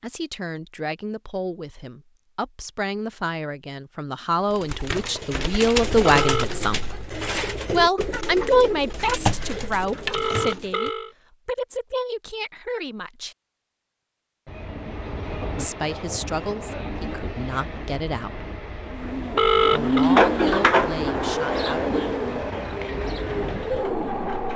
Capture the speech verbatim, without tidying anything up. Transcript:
As he turned, dragging the pole with him, up sprang the fire again from the hollow into which the wheel of the wagon had sunk. "Well, I'm doing my best to grow," said Davy, "but it's a thing you can't hurry much." Despite his struggles, he could not get it out. A long yellow flame shot out of the